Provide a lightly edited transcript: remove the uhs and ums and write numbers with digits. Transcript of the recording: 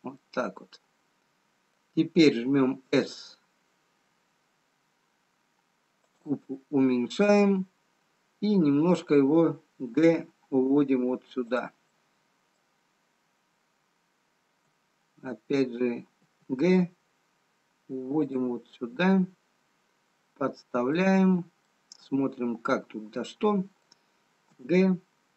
Вот так вот. Теперь жмем S. Куб уменьшаем. И немножко его G уводим вот сюда. Опять же G уводим вот сюда. Подставляем. Смотрим, как тут да что. G.